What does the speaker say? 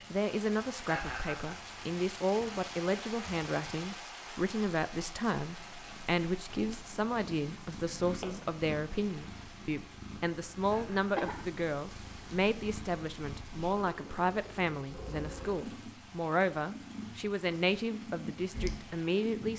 There is another scrap of paper, in this all but illegible handwriting, written about this time, and which gives some idea of the sources of their opinion, and the small number of the girls made the establishment more like a private family than a school. Moreover, she was a native of the district immediately